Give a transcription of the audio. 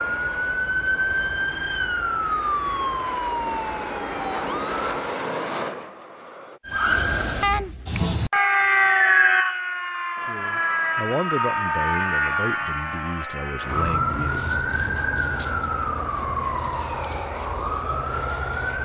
I wandered up and down and about Dundee till I was leg weary.